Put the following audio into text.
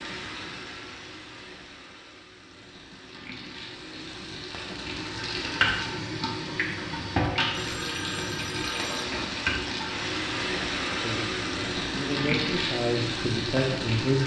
Make the size to be tight and good.